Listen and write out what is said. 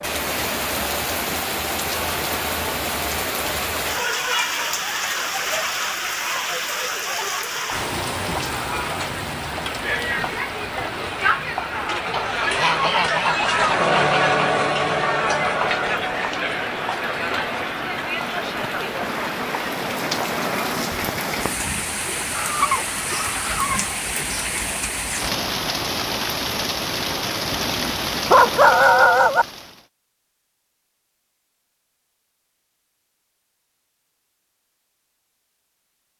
(no speech)